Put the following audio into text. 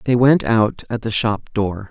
They went out at the shop door.